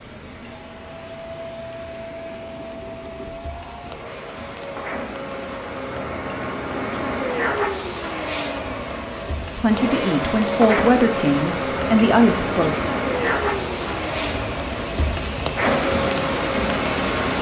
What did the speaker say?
Plenty to eat when cold weather came and the ice cloaked.